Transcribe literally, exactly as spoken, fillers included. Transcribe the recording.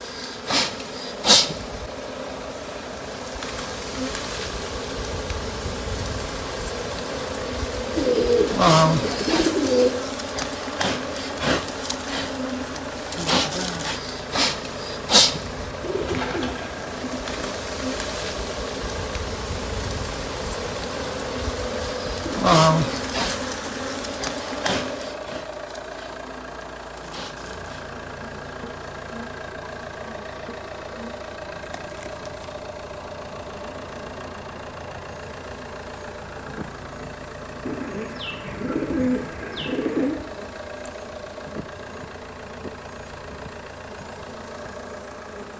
Um, um,